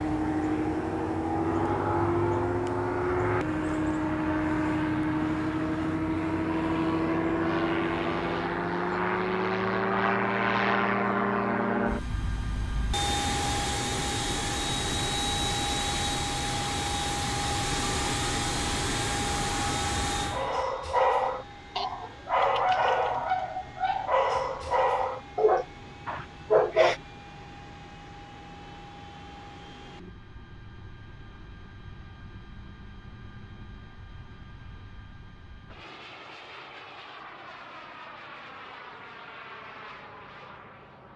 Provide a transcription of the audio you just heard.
(no speech)